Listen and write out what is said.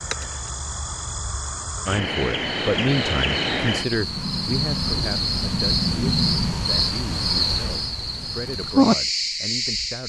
I'm for it, but meantime, consider we have perhaps a dozen witnesses that you yourself spread it abroad and even shouted